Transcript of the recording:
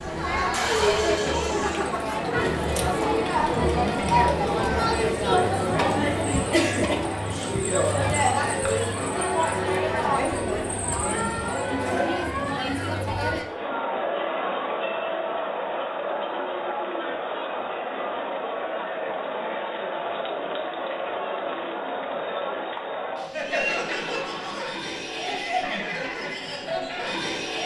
(no speech)